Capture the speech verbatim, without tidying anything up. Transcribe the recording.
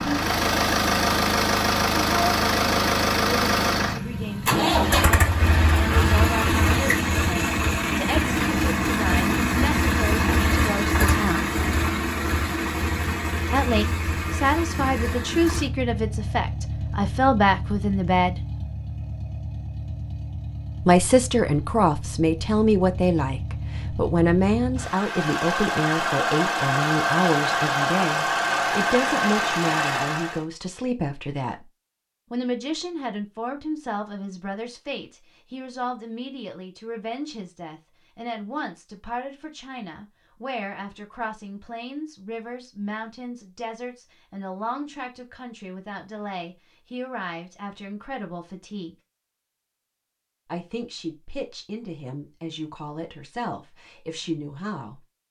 At length, satisfied with the true secret of its effect, I fell back within the bed. My sister and Crofts may tell me what they like, but when a man's out in the open air for eight or nine hours every day, it doesn't much matter where he goes to sleep after that. When the magician had informed himself of his brother's fate, he resolved immediately to revenge his death, and at once departed for China, where, after crossing plains, rivers, mountains, deserts, and a long tract of country without delay, he arrived after incredible fatigue. I think she'd pitch into him, as you call it, herself, if she knew how.